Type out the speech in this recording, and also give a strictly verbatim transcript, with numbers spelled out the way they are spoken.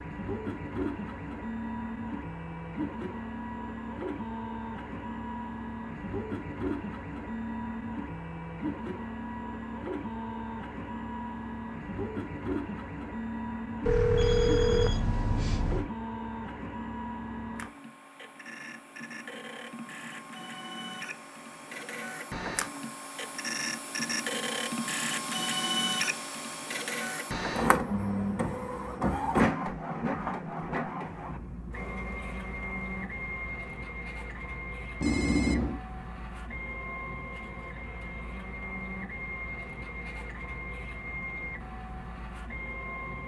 (no speech)